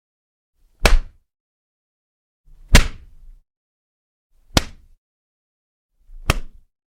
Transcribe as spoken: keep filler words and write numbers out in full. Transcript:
(no speech)